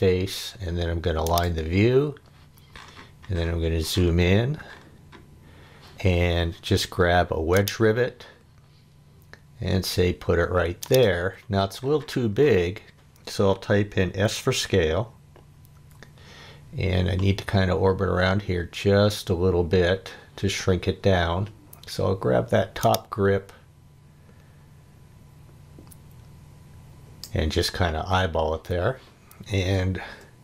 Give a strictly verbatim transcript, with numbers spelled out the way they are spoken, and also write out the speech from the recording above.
face, and then I'm going to align the view, and then I'm going to zoom in and just grab a wedge rivet and say put it right there. Now it's a little too big, so I'll type in S for scale, and I need to kind of orbit around here just a little bit to shrink it down. So I'll grab that top grip and just kind of eyeball it there, and